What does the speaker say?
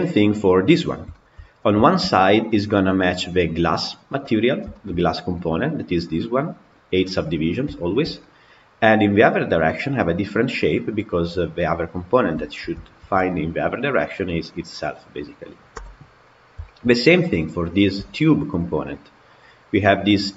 thing for this one. On one side is gonna match the glass material, the glass component, that is this one, 8 subdivisions always. And in the other direction have a different shape because the other component that should find in the other direction is itself, basically. The same thing for this tube component. We have this